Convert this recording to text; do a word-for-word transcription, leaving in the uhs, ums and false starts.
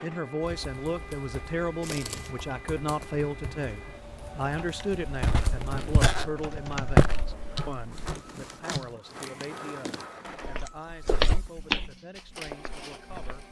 In her voice and look there was a terrible meaning, which I could not fail to take. I understood it now, and my blood curdled in my veins. One, but powerless to abate the other, and the eyes that leap over the pathetic strains of her cover